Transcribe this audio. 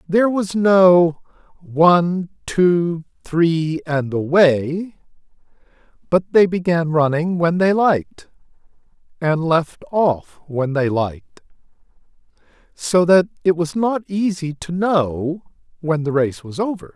There was no 1, 2, 3, and away, but they began running when they liked, and left off when they liked, so that it was not easy to know when the race was over.